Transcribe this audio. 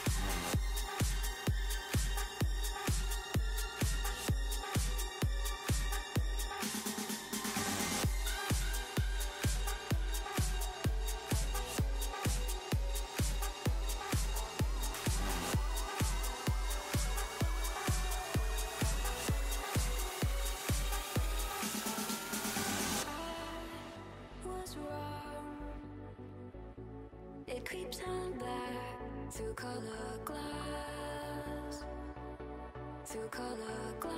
It creeps on back to color glass, to color glass.